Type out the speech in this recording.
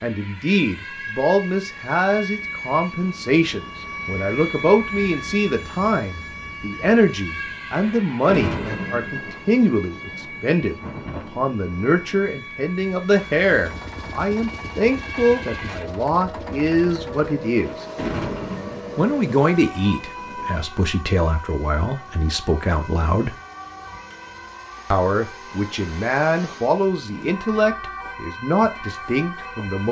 And indeed, baldness has its compensations. When I look about me and see the time, the energy, and the money that are continually expended upon the nurture and tending of the hair, I am thankful that my lot is what it is. "When are we going to eat?" asked Bushytail after a while, and he spoke out loud. "Power which in man follows the intellect is not distinct from the